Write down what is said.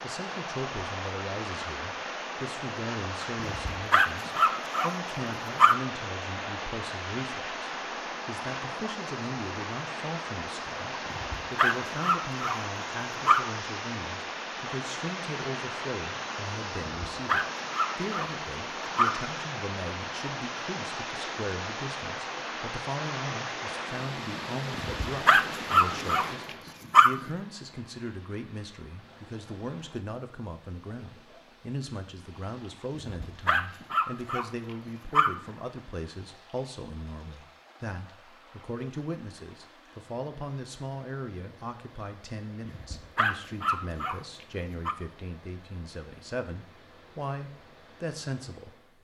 The central tropism that arises here, disregarding serial significance, unmechanical, unintelligent, repulsive reflex, is that the fishes of India did not fall from the sky, but they were found upon the ground after torrential rains because streams had overflowed and had been receded. Theoretically, the attraction of a magnet should decrease with the square of the distance, but the falling off is found to be almost abrupt in a short distance. The occurrence is considered a great mystery because the worms could not have come up from the ground, inasmuch as the ground was frozen at the time, and because they were reported from other places also in Norway. That, according to witnesses, the fall upon this small area occupied 10 minutes in the streets of Memphis, January 15, 1877. Why, that's sensible.